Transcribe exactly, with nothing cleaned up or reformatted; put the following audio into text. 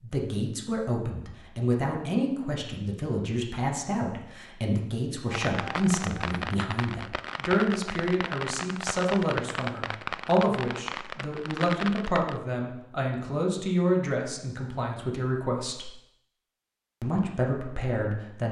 The gates were opened, and without any question the villagers passed out, and the gates were shut instantly behind them. During this period I received several letters from her, all of which, though reluctant to part with them, I enclosed to your address in compliance with your request. Much better prepared than